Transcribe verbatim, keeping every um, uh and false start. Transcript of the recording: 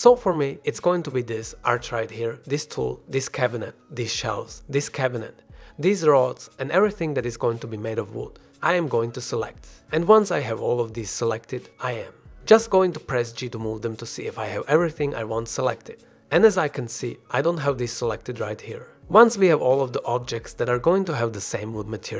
So for me, it's going to be this arch right here, this tool, this cabinet, these shelves, this cabinet, these rods, and everything that is going to be made of wood. I am going to select. And once I have all of these selected, I am just going to press G to move them to see if I have everything I want selected. And as I can see, I don't have this selected right here. Once we have all of the objects that are going to have the same wood material,